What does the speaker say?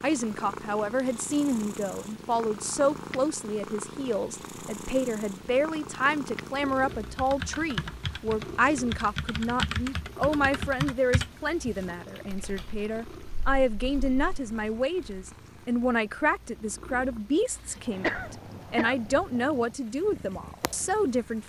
Eisenkopf, however, had seen him go and followed so closely at his heels that Peter had barely time to clamber up a tall tree, for Eisenkopf could not reach. "Oh, my friend, there is plenty the matter," answered Peter. "I have gained a nut as my wages, and when I cracked it, this crowd of beasts came out, and I don't know what to do with them all. So different